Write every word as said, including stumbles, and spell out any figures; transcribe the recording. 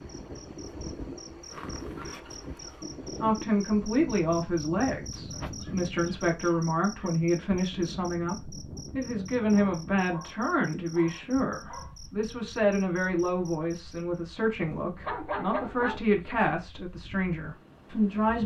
Knocked him completely off his legs, Mister Inspector remarked when he had finished his summing up. It has given him a bad turn, to be sure. This was said in a very low voice and with a searching look, not the first he had cast at the stranger. From Dry's